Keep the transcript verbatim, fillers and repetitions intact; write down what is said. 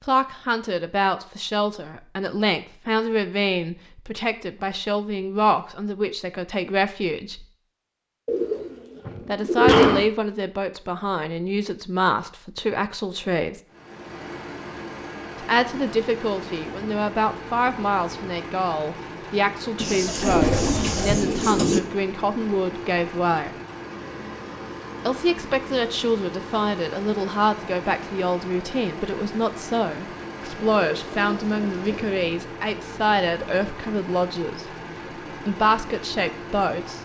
Clark hunted about for shelter, and at length found a ravine protected by shelving rocks under which they could take refuge. They decided to leave one of their boats behind and use its mast for two axle trees. To add to the difficulty, when they were about five miles from their goal, the axle trees broke, and then the tons of green cottonwood gave way. Elsie expected her children to find it a little hard to go back to the old routine, but it was not so. Explorers found among the rickeries eight-sided, earth-covered lodges and basket-shaped boats